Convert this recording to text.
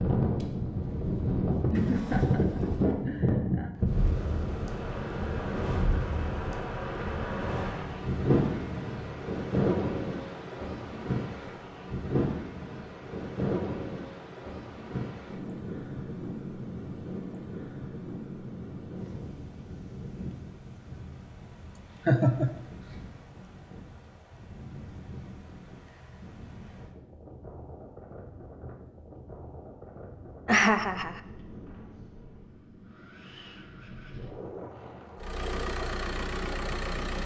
Ja.